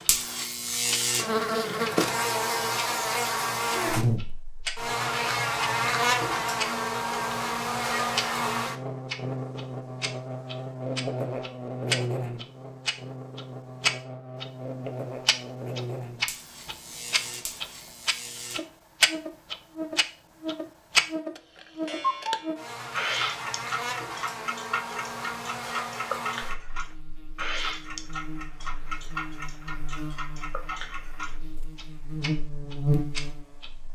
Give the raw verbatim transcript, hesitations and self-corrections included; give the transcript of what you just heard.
(no speech)